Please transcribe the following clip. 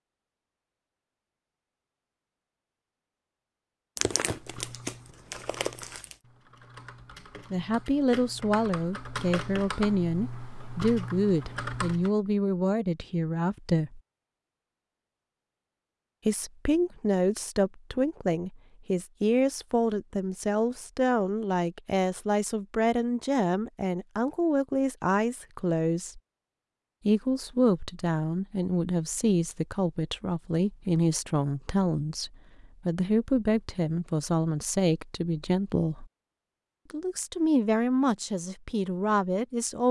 The happy little swallow gave her opinion. Do good, and you will be rewarded hereafter. His pink nose stopped twinkling. His ears folded themselves down like a slice of bread and jam, and Uncle Wiggily's eyes closed. Eagle swooped down and would have seized the culprit roughly in his strong talons, but the hoopoe begged him, for Solomon's sake, to be gentle. It looks to me very much as if Peter Rabbit is